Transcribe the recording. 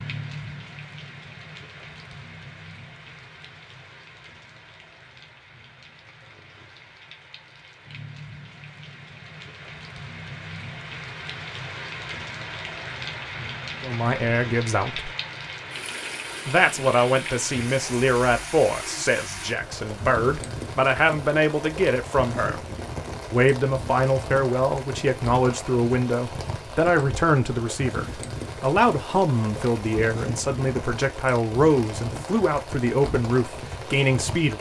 My air gives out. That's what I went to see Miss Learight for, says Jackson Bird, but I haven't been able to get it from her. Waved him a final farewell, which he acknowledged through a window. Then I returned to the receiver. A loud hum filled the air, and suddenly the projectile rose and flew out through the open roof, gaining speed